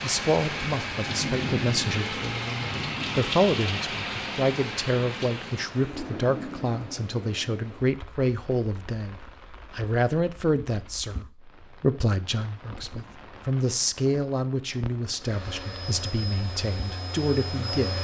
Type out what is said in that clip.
The squall had come up, but despite the messenger, there followed in its wake a flagged tear of light which ripped the dark clouds until they showed a great grey hole of day. "I rather inferred that, sir," replied John Rokesmith, "from the scale on which your new establishment is to be maintained. Do it if we did.